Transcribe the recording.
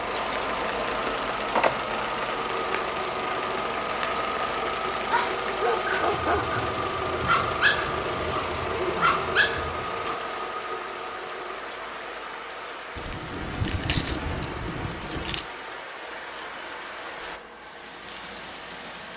(no speech)